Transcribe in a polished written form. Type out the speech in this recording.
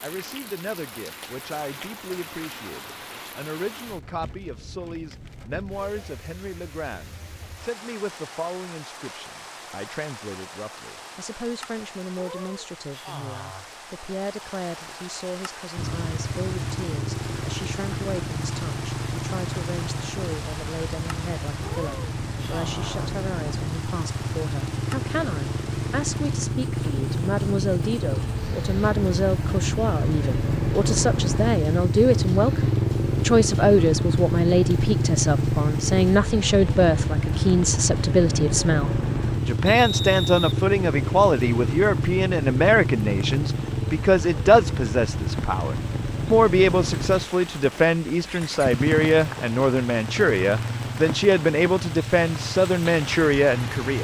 I received another gift, which I deeply appreciated. An original copy of Sully's Memoirs of Henry Legrand, sent me with the following inscription. I translate it roughly. I suppose Frenchmen are more demonstrative than we are, for Pierre declared that he saw his cousin's eyes fill with tears as she shrank away from his touch and tried to arrange the shawl that had laid on her head like a pillow, or as she shut her eyes when he passed before her. How can I? Ask me to speak for you to Mademoiselle Didot, or to Mademoiselle Cauchois even, or to such as they, and I'll do it and welcome. Choice of odours was what my lady piqued herself upon, saying nothing showed birth like a keen susceptibility of smell. Japan stands on a footing of equality with European and American nations because it does possess this power. More be able successfully to defend eastern Siberia and northern Manchuria than she had been able to defend southern Manchuria and Korea.